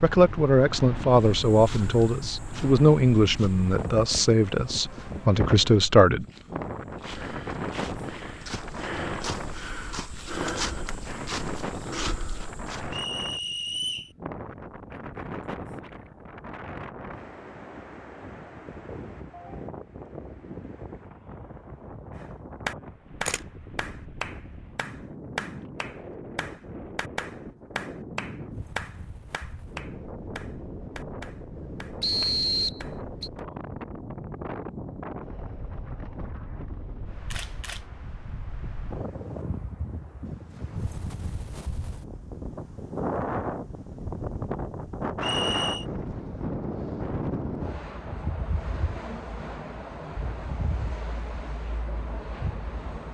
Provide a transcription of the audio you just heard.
Recollect what our excellent father so often told us. It was no Englishman that thus saved us. Monte Cristo started.